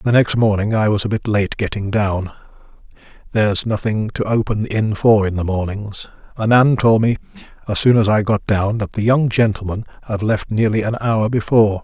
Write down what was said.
The next morning I was a bit late getting down. There's nothing to open the inn for in the mornings. A man told me, as soon as I got down, that the young gentleman had left nearly an hour before.